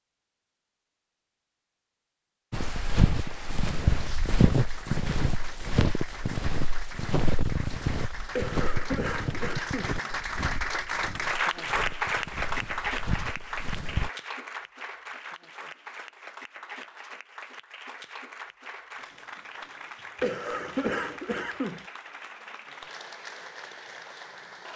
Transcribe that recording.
(no speech)